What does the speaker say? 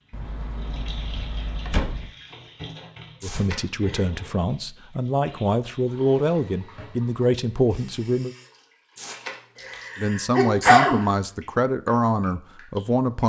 were permitted to return to France, and likewise for the Lord Elgin, in the great importance of removing in some way compromised the credit or honor of one upon